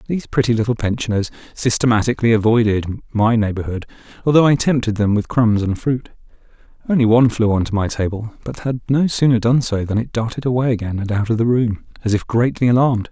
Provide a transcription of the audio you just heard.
These pretty little pensioners systematically avoided my neighbourhood, although I tempted them with crumbs and fruit. Only one flew onto my table, but had no sooner done so than it darted away again and out of the room, as if greatly alarmed.